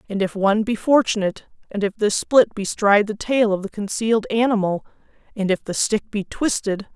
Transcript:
and if one be fortunate, and if this split bestride the tail of the concealed animal, and if the stick be twisted,